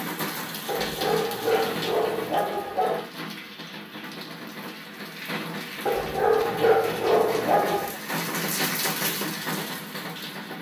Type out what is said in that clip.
(no speech)